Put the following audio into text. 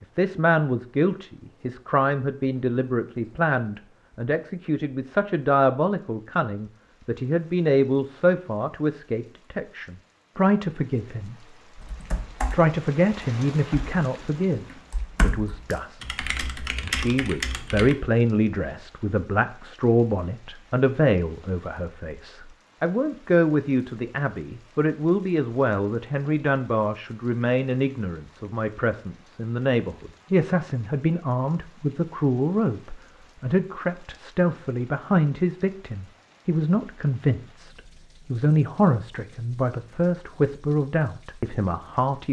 If this man was guilty, his crime had been deliberately planned and executed with such a diabolical cunning that he had been able so far to escape detection. Try to forgive him. Try to forget him, even if you cannot forgive. It was dusk. She was very plainly dressed, with a black straw bonnet and a veil over her face. I won't go with you to the Abbey, for it will be as well that Henry Dunbar should remain in ignorance of my presence in the neighbourhood. The assassin had been armed with the cruel rope, and had crept stealthily behind his victim. He was not convinced. He was only horror-stricken by the first whisper of doubt. Give him a hearty